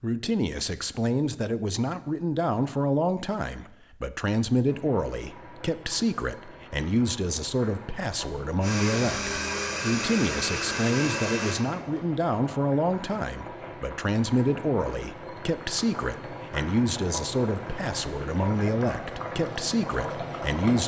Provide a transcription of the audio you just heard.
Rutinius explains that it was not written down for a long time, but transmitted orally, kept secret, and used as a sort of password among the elect. Rutinius explains that it was not written down for a long time, but transmitted orally, kept secret, and used as a sort of password among the elect. Kept secret, and used